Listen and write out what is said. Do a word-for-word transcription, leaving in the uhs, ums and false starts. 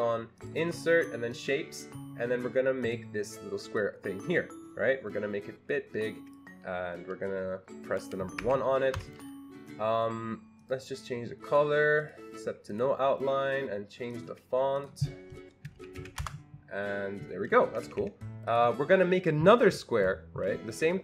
on insert and then shapes, and then we're gonna make this little square thing here, right? We're gonna make it a bit big, and we're gonna press the number one on it. Um, let's just change the color, set to no outline, and change the font. And there we go, that's cool. Uh, we're gonna make another square, right? The same